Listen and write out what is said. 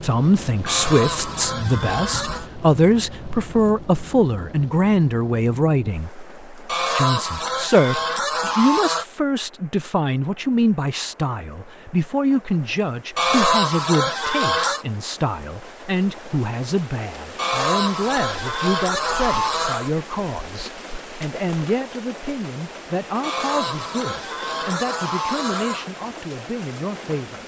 Some think Swift's the best. Others prefer a fuller and grander way of writing. Johnson: Sir, you must first define what you mean by style before you can judge who has a good taste in style and who has a bad. I am glad if you got credit by your cause, and am yet of opinion that our cause was good, and that the determination ought to have been in your favor.